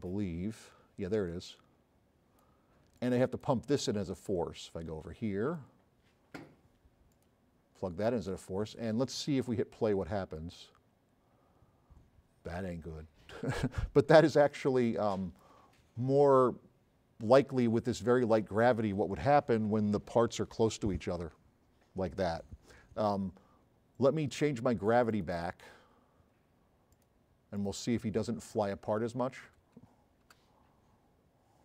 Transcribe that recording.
believe. Yeah, there it is. And I have to pump this in as a force. If I go over here, plug that in as a force, and let's see if we hit play what happens. That ain't good. But that is actually more likely with this very light gravity what would happen when the parts are close to each other, like that. Let me change my gravity back, and we'll see if he doesn't fly apart as much.